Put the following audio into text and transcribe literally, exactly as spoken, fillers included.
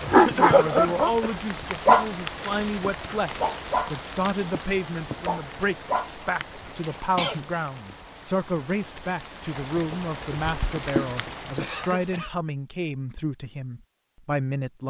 They were all reduced to puddles of slimy, wet flesh that dotted the pavement from the break back to the palace grounds. Sarka raced back to the room of the Master Beryl as a strident humming came through to him by minute